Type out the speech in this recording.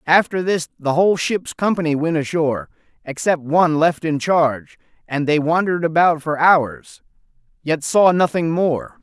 After this, the whole ship's company went ashore, except one left in charge, and they wandered about for hours, yet saw nothing more.